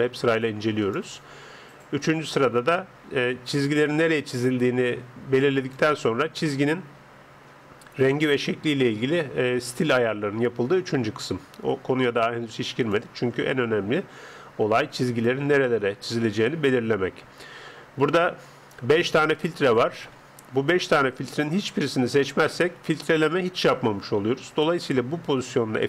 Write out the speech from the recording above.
Hep sırayla inceliyoruz. 3. sırada da çizgilerin nereye çizildiğini belirledikten sonra çizginin rengi ve şekliyle ilgili stil ayarlarının yapıldığı 3. kısım. O konuya daha henüz hiç girmedik. Çünkü en önemli olay çizgilerin nerelere çizileceğini belirlemek. Burada 5 tane filtre var. Bu 5 tane filtrenin hiçbirisini seçmezsek filtreleme hiç yapmamış oluyoruz. Dolayısıyla bu pozisyonda